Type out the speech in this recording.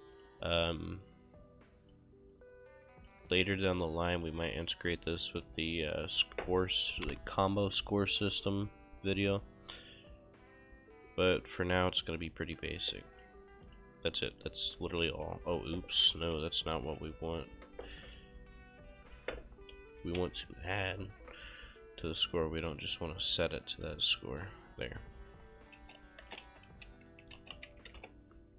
Later down the line, we might integrate this with the combo score system video. But for now, it's going to be pretty basic. That's it. That's literally all. Oh, oops. No, that's not what we want. We want to add to the score. We don't just want to set it to that score. There.